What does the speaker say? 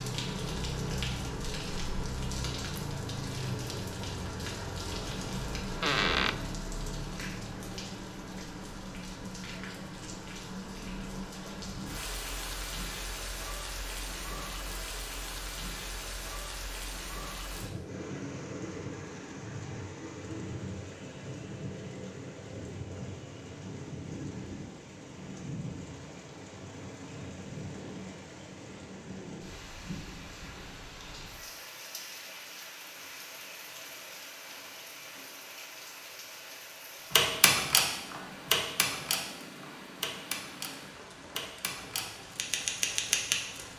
(no speech)